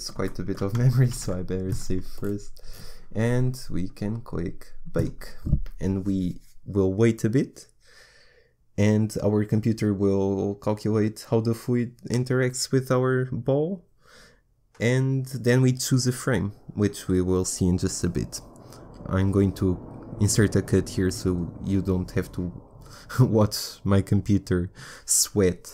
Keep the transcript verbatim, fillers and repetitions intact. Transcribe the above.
It's quite a bit of memory, so I better save first. And we can click bake. And we will wait a bit. And our computer will calculate how the fluid interacts with our ball. And then we choose a frame, which we will see in just a bit. I'm going to insert a cut here so you don't have to watch my computer sweat